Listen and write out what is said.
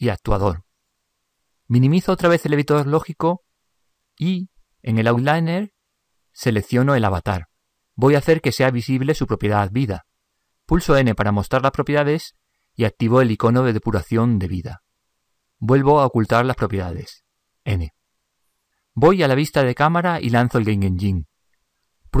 y actuador. Minimizo otra vez el editor lógico y en el outliner selecciono el avatar. Voy a hacer que sea visible su propiedad vida. Pulso N para mostrar las propiedades y activo el icono de depuración de vida. Vuelvo a ocultar las propiedades. N. Voy a la vista de cámara y lanzo el Game Engine.